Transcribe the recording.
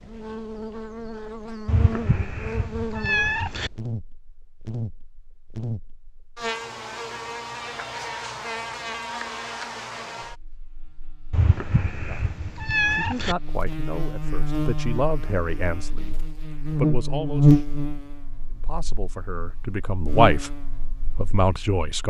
She did not quite know at first that she loved Harry Annesley, but was almost impossible for her to become the wife of Mountjoy Scarborough.